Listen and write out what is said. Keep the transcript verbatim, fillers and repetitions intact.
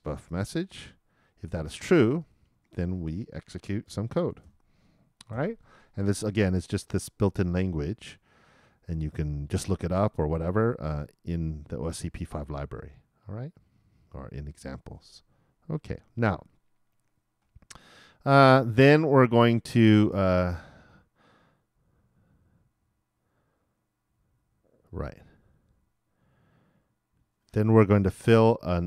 buff message. If that is true, then we execute some code. All right? And this, again, is just this built-in language. And you can just look it up or whatever uh, in the O S C P five library. All right? Or in examples. Okay. Now, uh, then we're going to... Uh, right. Then we're going to fill an